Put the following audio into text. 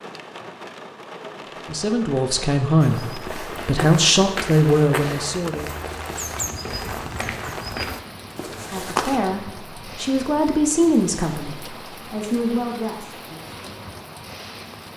The 7 dwarfs came home, but how shocked they were when they saw them. As for Clara, she was glad to be seen in his company, as he was well dressed.